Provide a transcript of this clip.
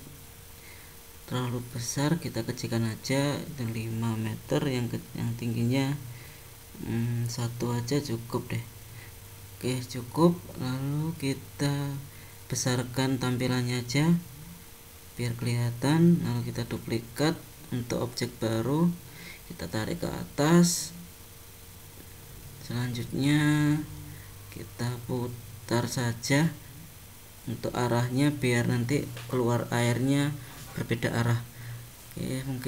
terlalu besar, kita kecilkan aja, itu 5 meter, yang tingginya 1 aja cukup deh. Oke, cukup. Lalu kita besarkan tampilannya aja biar kelihatan. Lalu kita duplikat untuk objek baru, kita tarik ke atas. Selanjutnya kita putar saja untuk arahnya biar nanti keluar airnya berbeda arah. Oke, mungkin